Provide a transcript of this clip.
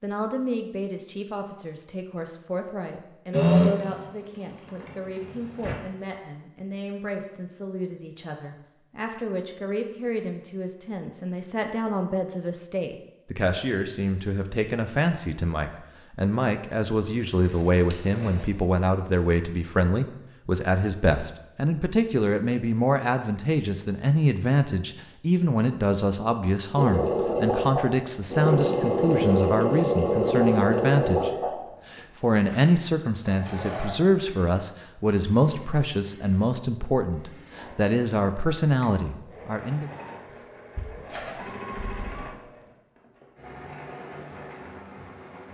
The Nal-Damig bade his chief officers take horse forthright, and all rode out to the camp, whence Gharib came forth and met him, and they embraced and saluted each other. After which Gharib carried him to his tents, and they sat down on beds of estate. The cashier seemed to have taken a fancy to Mike, and Mike, as was usually the way with him when people went out of their way to be friendly, was at his best. And in particular it may be more advantageous than any advantage, even when it does us obvious harm, and contradicts the soundest conclusions of our reason concerning our advantage. For in any circumstances it preserves for us what is most precious and most important, that is, our personality, our individual.